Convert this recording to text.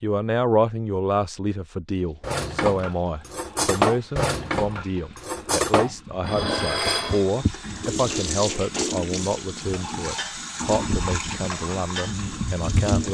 You are now writing your last letter for Deal. So am I. From Merton, from Deal. At least, I hope so. Or, if I can help it, I will not return to it. Hot for me to come to London, and I can't